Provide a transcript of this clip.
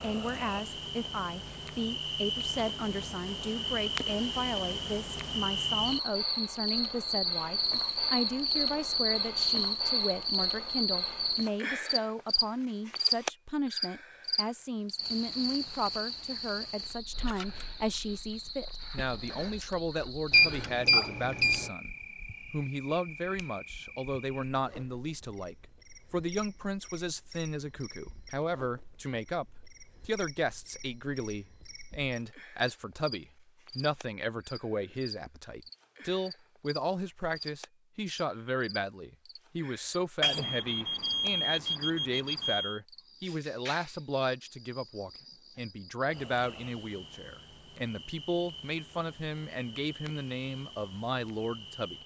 And whereas, if I, the aforesaid undersigned, do break and violate this my solemn oath concerning the said wife, I do hereby swear that she, to wit, Margaret Kendall, may bestow upon me such punishment as seems eminently proper to her at such time as she sees fit. Now, the only trouble that Lord Tubby had was about his son, whom he loved very much, although they were not in the least alike, for the young prince was as thin as a cuckoo. However, to make up, the other guests ate greedily, and, as for Tubby, nothing ever took away his appetite. Still, with all his practice, he shot very badly. He was so fat and heavy, and as he grew daily fatter, he was at last obliged to give up walking, and be dragged about in a wheelchair. And the people made fun of him and gave him the name of My Lord Tubby.